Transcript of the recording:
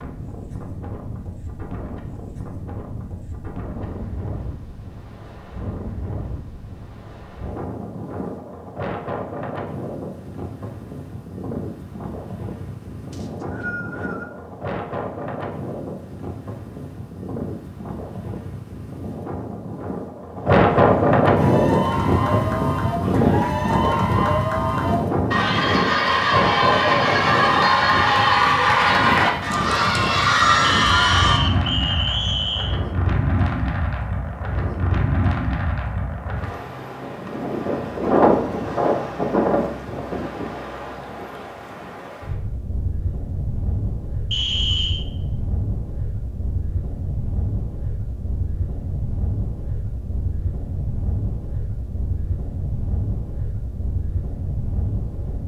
(no speech)